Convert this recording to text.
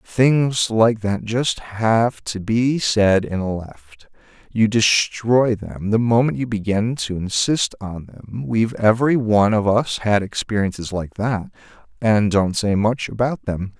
Things like that just have to be said and left. You destroy them the moment you begin to insist on them. Every one of us had experiences like that and don't say much about them.